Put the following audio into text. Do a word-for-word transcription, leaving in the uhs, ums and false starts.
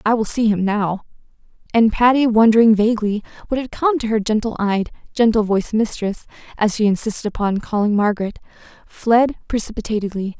I will see him now." And Patty, wondering vaguely what had come to her gentle-eyed, gentle-voiced mistress, as she insisted upon calling Margaret, fled precipitately